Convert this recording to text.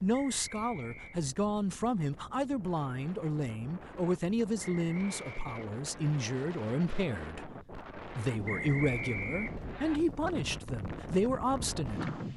No scholar has gone from him either blind or lame, or with any of his limbs or powers injured or impaired. They were irregular, and he punished them. They were obstinate,